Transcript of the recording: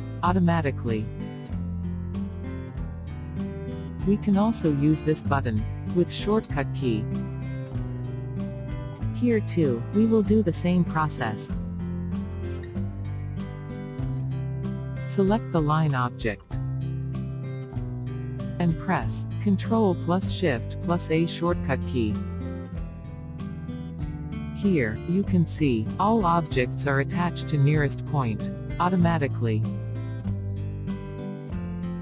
automatically. We can also use this button with shortcut key. Here too, we will do the same process. Select the line object and press Ctrl+Shift+A shortcut key. Here, you can see, all objects are attached to nearest point, automatically.